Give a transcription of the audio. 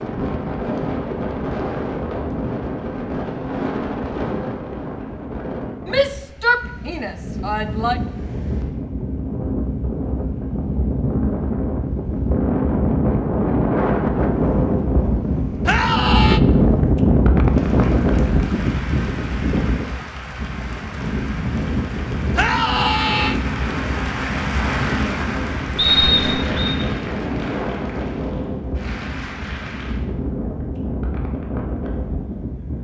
Mr. Penis, I'd like...